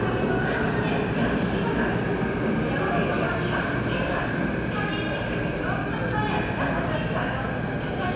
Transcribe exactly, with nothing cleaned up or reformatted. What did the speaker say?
(no speech)